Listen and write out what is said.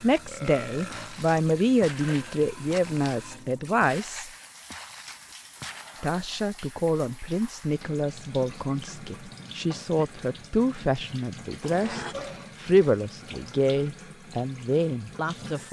Next day, by Maria Dmitrievna's advice, Tasha to call on Prince Nicholas Bolkonsky. She thought her too fashionably dressed, frivolously gay, and vain. Lots of